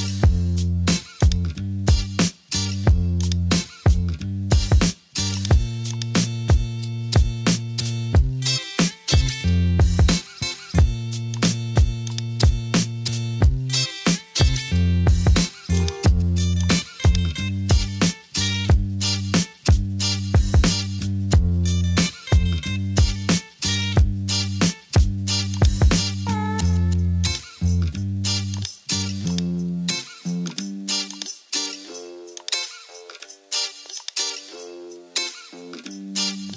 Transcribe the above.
(no speech)